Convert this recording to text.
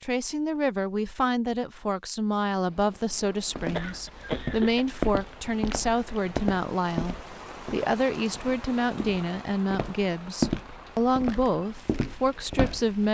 Tracing the river, we find that it forks a mile above the Soda Springs, the main fork turning southward to Mount Lyell, the other eastward to Mount Dana and Mount Gibbs. Along both, fork strips of